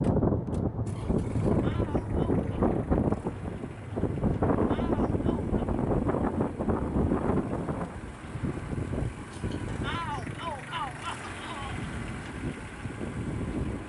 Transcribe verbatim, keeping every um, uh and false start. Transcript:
(no speech)